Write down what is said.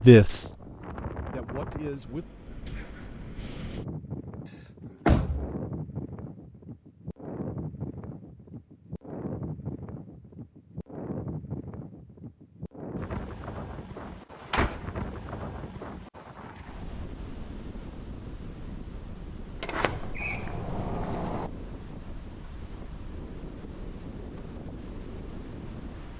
this, that what is with